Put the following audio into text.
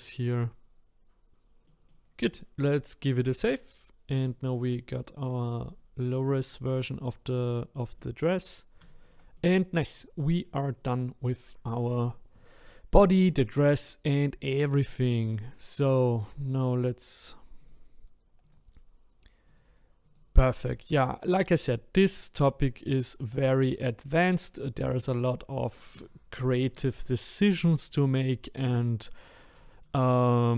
here. Good, let's give it a save. And now we got our low-res version of the dress. And nice, we are done with our body, the dress, and everything. So now let's... Perfect. Yeah, like I said, this topic is very advanced. There is a lot of creative decisions to make, and